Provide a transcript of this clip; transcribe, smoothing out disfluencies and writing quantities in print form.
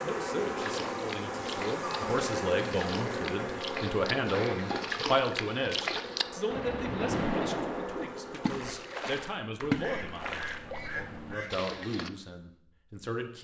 Looks silly. She's like holding up the tool. A horse's leg, bone, fitted into a handle and filed to an edge. It is only that they've less compassion for the twigs, because their time is worth more than mine. Well, rubbed out loose and inserted